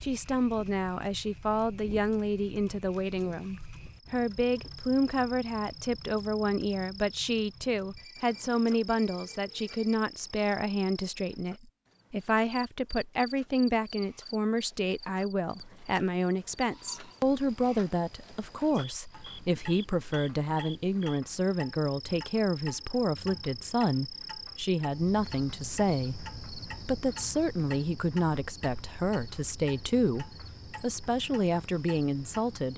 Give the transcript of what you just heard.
She stumbled now as she followed the young lady into the waiting room. Her big, plume-covered hat tipped over one ear, but she, too, had so many bundles that she could not spare a hand to straighten it. "If I have to put everything back in its former state, I will, at my own expense." Told her brother that, of course, if he preferred to have an ignorant servant girl take care of his poor afflicted son, she had nothing to say, but that certainly he could not expect her to stay too, especially after being insulted